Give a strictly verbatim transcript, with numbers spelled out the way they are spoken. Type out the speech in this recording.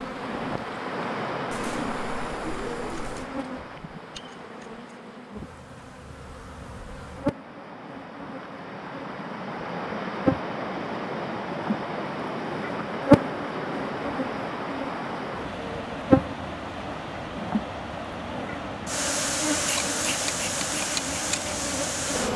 (no speech)